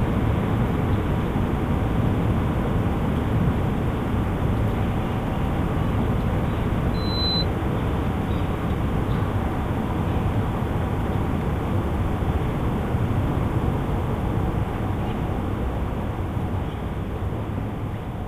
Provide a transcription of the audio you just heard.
(no speech)